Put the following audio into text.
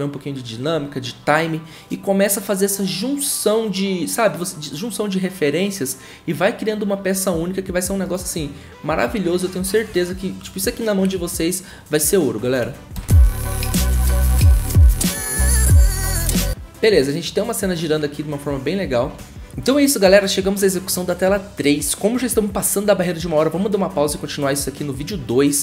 um pouquinho de dinâmica, de time, e começa a fazer essa junção de, sabe, junção de referências e vai criando uma peça única que vai ser um negócio assim maravilhoso. Eu tenho certeza que tipo, isso aqui na mão de vocês vai ser ouro, galera. Beleza, a gente tem uma cena girando aqui de uma forma bem legal. Então é isso, galera, chegamos à execução da tela 3. Como já estamos passando da barreira de 1 hora, vamos dar uma pausa e continuar isso aqui no vídeo 2.